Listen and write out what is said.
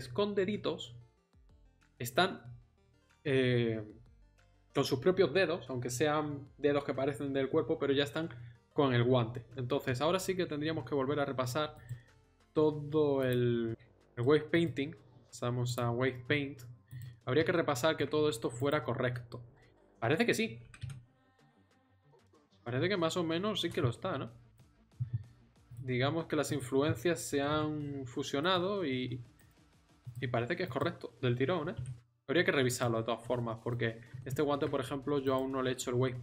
escondeditos están con sus propios dedos, aunque sean dedos que parecen del cuerpo, pero ya están con el guante. Entonces ahora sí que tendríamos que volver a repasar todo el wave painting. Pasamos a wave paint. Habría que repasar que todo esto fuera correcto. Parece que sí. Parece que más o menos sí que lo está, ¿no? Digamos que las influencias se han fusionado y parece que es correcto del tirón, ¿eh? Habría que revisarlo de todas formas, porque este guante, por ejemplo, yo aún no le he hecho el wave